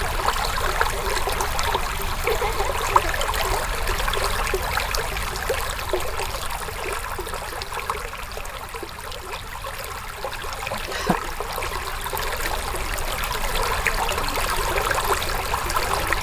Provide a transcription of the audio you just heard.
(no speech)